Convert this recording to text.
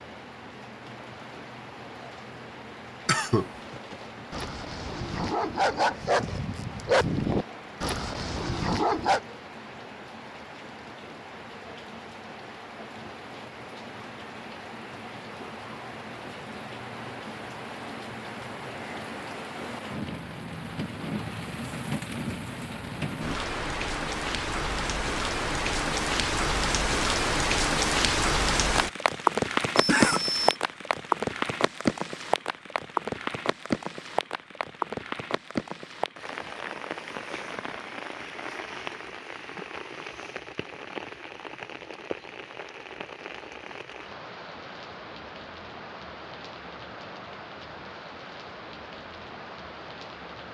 (no speech)